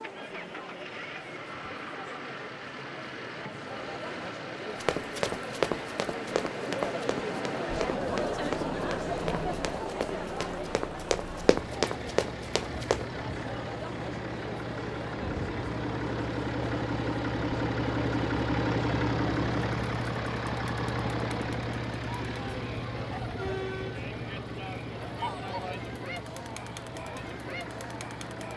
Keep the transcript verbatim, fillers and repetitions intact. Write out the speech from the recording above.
(no speech)